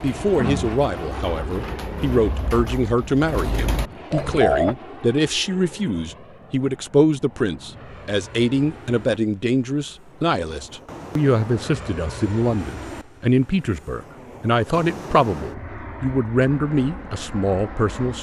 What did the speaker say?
Before his arrival, however, he wrote urging her to marry him, declaring that if she refused, he would expose the prince as aiding and abetting dangerous nihilists. You have assisted us in London and in Petersburg, and I thought it probable you would render me a small personal